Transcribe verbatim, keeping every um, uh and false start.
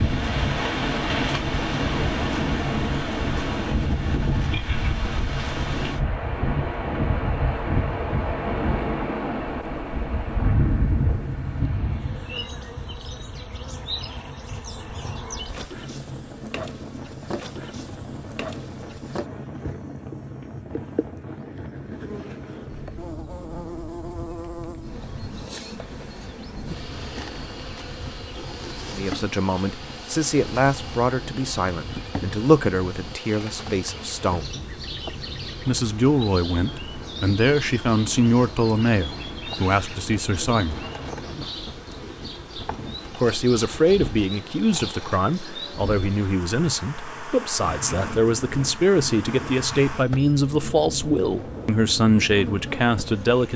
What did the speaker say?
Of such a moment, Sissy at last brought her to be silent, and to look at her with a tearless face of stone. Missus Gilroy went, and there she found Signor Tolomeo, who asked to see Sir Simon. Of course, he was afraid of being accused of the crime, although he knew he was innocent. But besides that, there was the conspiracy to get the estate by means of the false will. Her sunshade, which cast a delicate